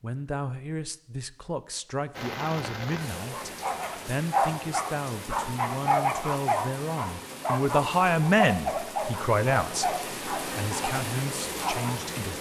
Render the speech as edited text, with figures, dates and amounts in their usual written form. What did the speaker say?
When thou hearest this clock strike the hours of midnight, then thinkest thou between 1 and 12 thereon. And with the higher men, he cried out, and his countenance changed into